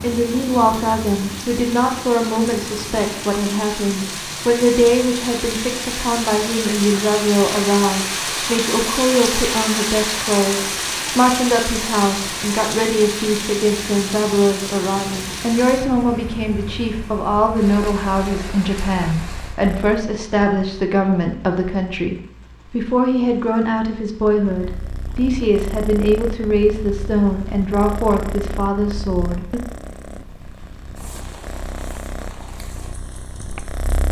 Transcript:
In the meanwhile Gagan, who did not for a moment suspect what had happened, when the day which had been fixed upon by him and Yudhavyo arrived, made Ukkoyo put on her best clothes, smartened up his house, and got ready a feast against the Daburas arriving. And Yoritomo became the chief of all the noble houses in Japan, and first established the government of the country. Before he had grown out of his boyhood, Theseus had been able to raise the stone and draw forth his father's sword.